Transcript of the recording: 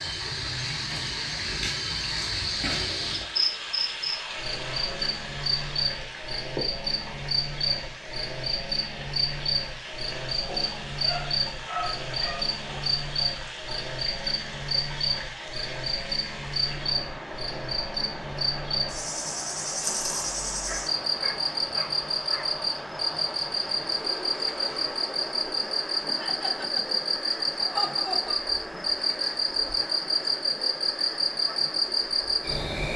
(no speech)